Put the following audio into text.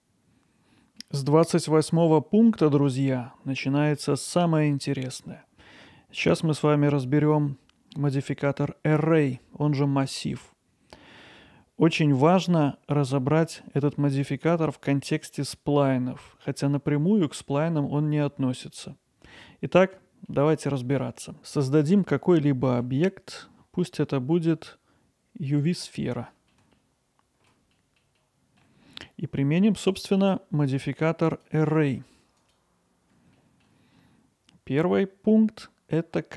С 28 пункта, друзья, начинается самое интересное. Сейчас мы с вами разберем модификатор array, он же массив. Очень важно разобрать этот модификатор в контексте сплайнов, хотя напрямую к сплайнам он не относится. Итак, давайте разбираться. Создадим какой-либо объект, пусть это будет UV-сфера. И применим, собственно, модификатор array. Первый пункт — это